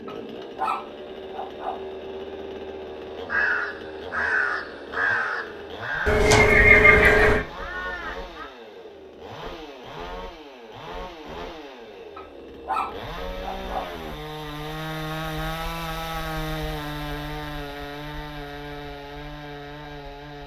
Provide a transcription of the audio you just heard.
(no speech)